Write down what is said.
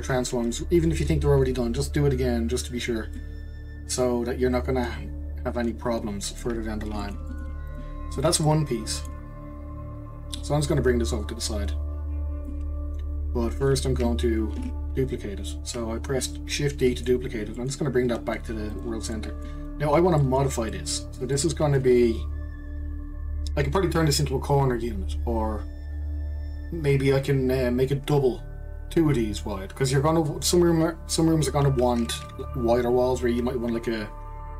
transforms. Even if you think they're already done, just do it again just to be sure, so that you're not going to have any problems further down the line. So that's one piece. So I'm just going to bring this over to the side. But first I'm going to duplicate it. So I pressed Shift D to duplicate it. I'm just going to bring that back to the world center. Now I want to modify this. So this is going to be... I can probably turn this into a corner unit, or maybe I can make it double, 2 of these wide, because you're going to... Some rooms are going to want wider walls where you might want like a